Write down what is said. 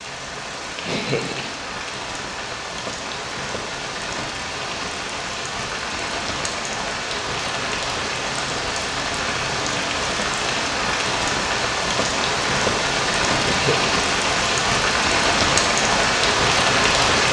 (no speech)